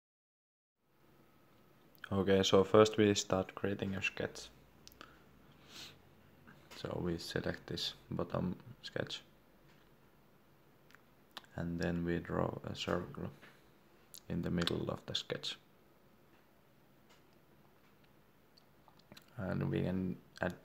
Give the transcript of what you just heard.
Okay, so first we start creating a sketch. So we select this bottom sketch and then we draw a circle in the middle of the sketch. And we can add